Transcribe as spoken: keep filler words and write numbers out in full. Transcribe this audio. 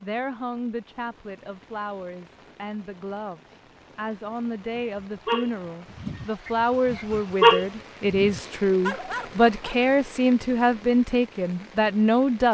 There hung the chaplet of flowers and the gloves, as on the day of the funeral. The flowers were withered, it is true, but care seemed to have been taken that no dust